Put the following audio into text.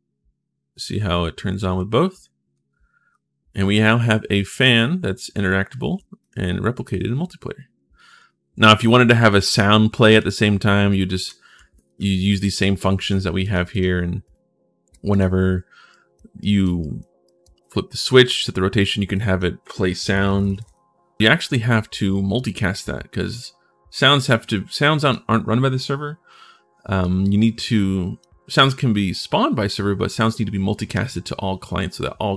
See how it turns on with both. And we now have a fan that's interactable and replicated in multiplayer. Now, if you wanted to have a sound play at the same time, you use these same functions that we have here, and whenever you flip the switch, set the rotation, you can have it play sound. You actually have to multicast that because sounds aren't run by the server. Sounds can be spawned by server, but sounds need to be multicasted to all clients so that all